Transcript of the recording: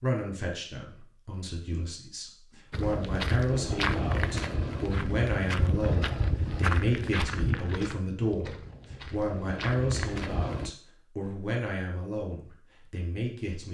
"Run and fetch them," answered Ulysses, "while my arrows aim out, for when I am alone, they may get me away from the door. While my arrows aim out, or when I am alone, they may get me